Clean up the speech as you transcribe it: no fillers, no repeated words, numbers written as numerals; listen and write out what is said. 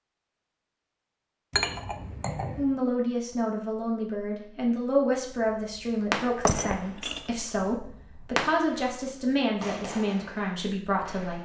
The melodious note of a lonely bird and the low whisper of the streamlet broke the silence. If so, the cause of justice demands that this man's crime should be brought to light.